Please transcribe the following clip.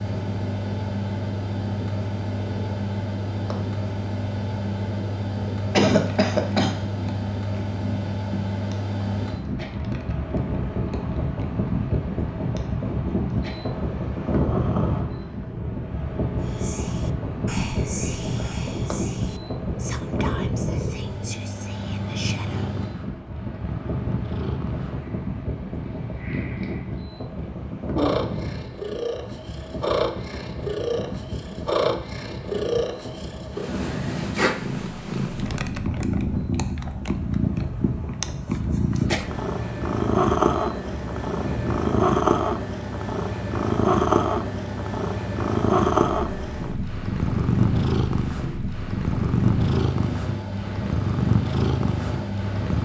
Sometimes the things you see in the shadow